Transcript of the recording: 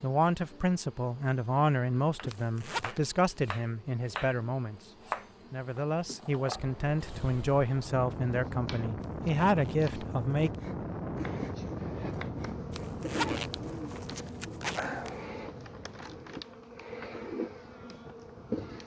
The want of principle and of honor in most of them disgusted him in his better moments. Nevertheless, he was content to enjoy himself in their company. He had a gift of